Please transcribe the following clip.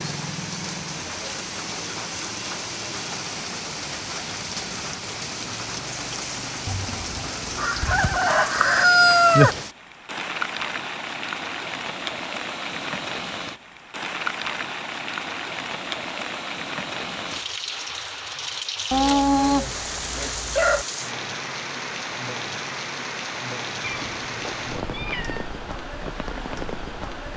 (no speech)